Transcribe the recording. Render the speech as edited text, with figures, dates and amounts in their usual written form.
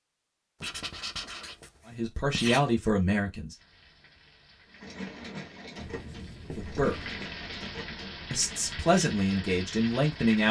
His partiality for Americans. With Burke, pleasantly engaged in lengthening out